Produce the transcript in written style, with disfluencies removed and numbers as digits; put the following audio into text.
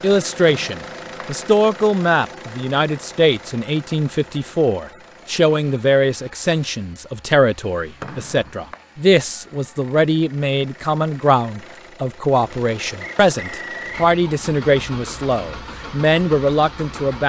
Illustration: historical map of the United States in 1854, showing the various extensions of territory, etc. This was the ready-made common ground of cooperation. Present, party disintegration was slow. Men were reluctant to abandon